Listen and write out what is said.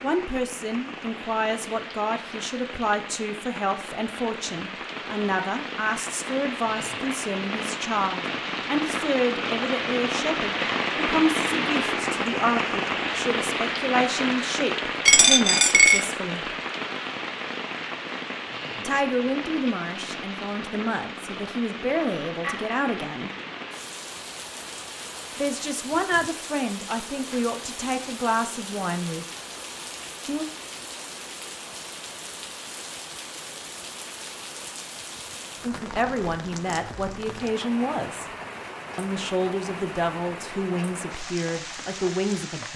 One person inquires what god he should apply to for health and fortune. Another asks for advice concerning his child. And a third, evidently a shepherd, who promises a gift to the oracle should a speculation in sheep turn out successfully. Tiger went through the marsh and fell into the mud so that he was barely able to get out again. There's just one other friend I think we ought to take a glass of wine with. From everyone he met what the occasion was. On the shoulders of the devil 2 wings appeared, like the wings of a